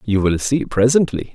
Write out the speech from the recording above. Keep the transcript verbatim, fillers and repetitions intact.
You will see presently.